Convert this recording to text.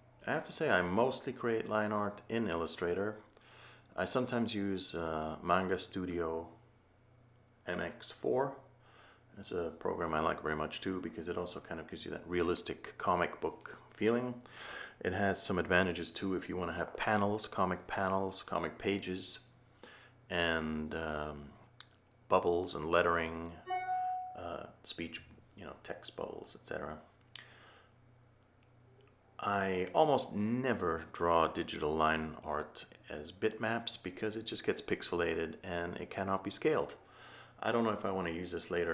I have to say I mostly create line art in Illustrator. I sometimes use Manga Studio MX4. It's a program I like very much too, because it also kind of gives you that realistic comic book feeling. It has some advantages too if you want to have panels, comic pages, and bubbles and lettering, speech, text bubbles, etc. I almost never draw digital line art as bitmaps because it just gets pixelated and it cannot be scaled. I don't know if I want to use this later.